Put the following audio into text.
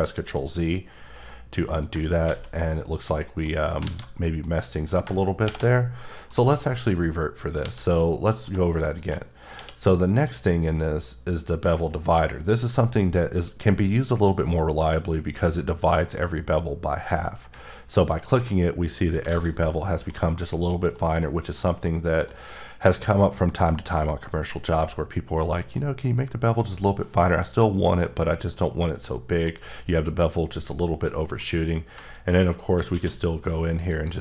press Control-Z to undo that, and it looks like we maybe messed things up a little bit there. So let's actually revert for this. So let's go over that again. So the next thing in this is the bevel divider. This is something that can be used a little bit more reliably because it divides every bevel by half. So by clicking it, we see that every bevel has become just a little bit finer, which is something that has come up from time to time on commercial jobs where people are like, you know, can you make the bevel just a little bit finer? I still want it, but I just don't want it so big. You have the bevel just a little bit overshooting. And then of course we could still go in here and just